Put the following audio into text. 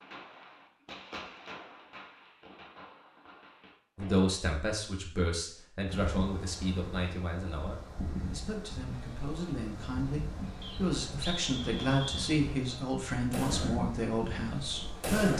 Those tempests which burst and rush on with a speed of 90 miles an hour. He spoke to them composedly and kindly. He was affectionately glad to see his old friend once more at the old house. Good